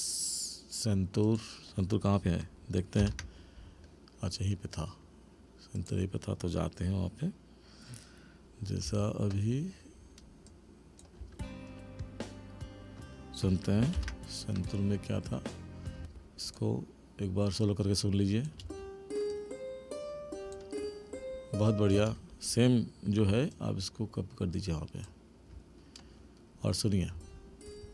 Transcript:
संतूर कहाँ पे है देखते हैं। अच्छा यहीं पे था, संतूर यहीं पे था, तो जाते हैं वहाँ पे। जैसा अभी सुनते हैं संतूर में क्या था, इसको एक बार सोलो करके सुन लीजिए। बहुत बढ़िया, सेम जो है आप इसको कॉपी कर दीजिए वहाँ पे और सुनिए।